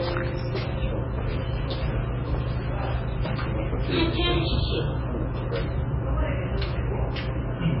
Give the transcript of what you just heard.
(no speech)